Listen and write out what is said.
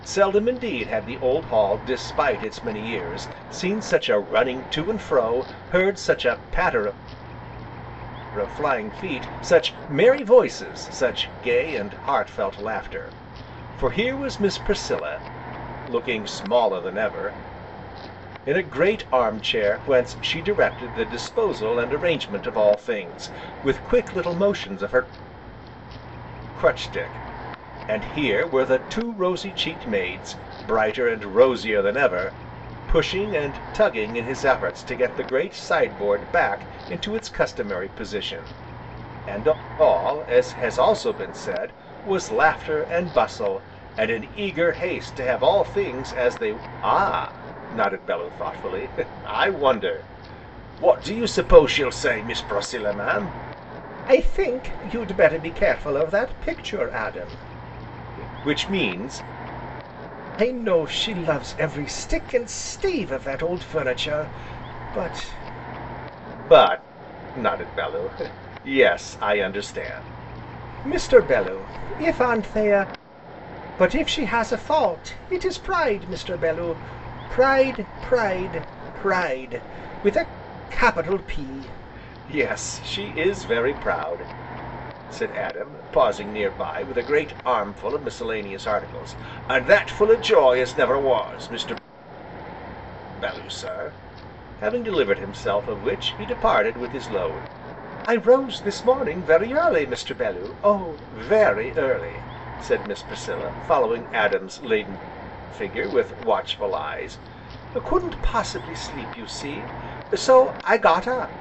Seldom indeed had the old hall, despite its many years, seen such a running to and fro, heard such a patter of flying feet, such merry voices, such gay and heartfelt laughter. For here was Miss Priscilla, looking smaller than ever, in a great arm chair whence she directed the disposal and arrangement of all things, with quick little motions of her crutch stick. And here were the two rosy-cheeked maids, brighter and rosier than ever, pushing and tugging in his efforts to get the great sideboard back into its customary position. And all, as has also been said, was laughter and bustle, and an eager haste to have all things as they "Ah!" nodded Bellew thoughtfully, "I wonder. What do you suppose she'll say, Miss Priscilla, ma'am?" "I think you'd better be careful of that picture, Adam." "Which means?" "I know she loves every stick and stave of that old furniture, but " "But," nodded Bellew, "yes, I understand." "Mr. Bellew, if Anthea " "But if she has a fault, it is pride, Mr. Bellew, pride, pride, pride, with a capital P." "Yes, she is very proud," said Adam, pausing near by with a great armful of miscellaneous articles, "and that full of joy as never was, Mr. Bellew, sir." Having delivered himself of which, he departed with his load. "I rose this morning very early, Mr. Bellew, oh, very early," said Miss Priscilla, following Adam's laden figure with watchful eyes. "Couldn't possibly sleep, you see, so I got up.